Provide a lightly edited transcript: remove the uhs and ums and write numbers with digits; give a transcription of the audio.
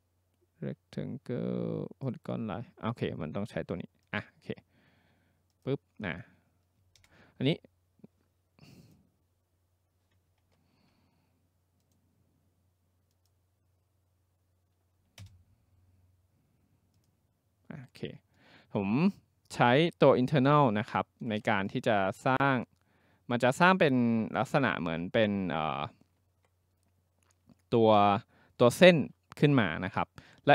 rectangle polygon line โอเคมันต้องใช้ตัวนี้โอเคปึ๊บอันนี้โอเคผมใช้ตัว internal นะครับในการที่จะสร้างมันจะสร้างเป็นลักษณะเหมือนเป็นตัวเส้นขึ้นมานะครับและ